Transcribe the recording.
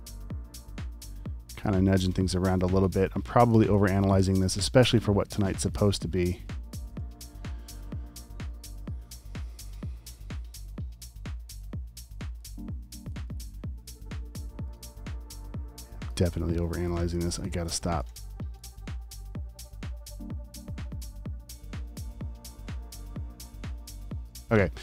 Kind of nudging things around a little bit. I'm probably overanalyzing this, especially for what tonight's supposed to be. Definitely overanalyzing this. I gotta stop. Okay,